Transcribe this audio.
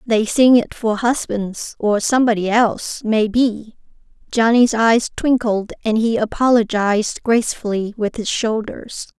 They sing it for husbands or somebody else, maybe. Johnny's eyes twinkled and he apologized gracefully with his shoulders.